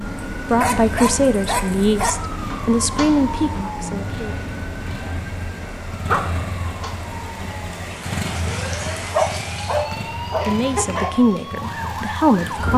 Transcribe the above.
brought by crusaders from the east, and the screaming peacocks in the cave. The mace of the Kingmaker, the helmet of